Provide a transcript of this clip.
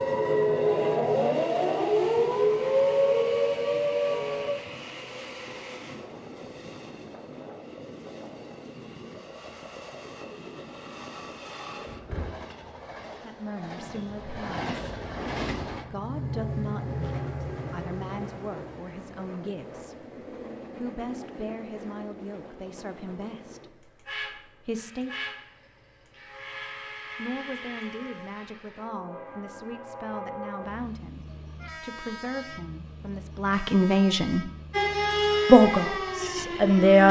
That murmur soon will pass. God doth not need either man's work or his own gifts. Who best bear his mild yoke, they serve him best. His state. Nor was there indeed magic withal in the sweet spell that now bound him, to preserve him from this black invasion. Boggles, and they are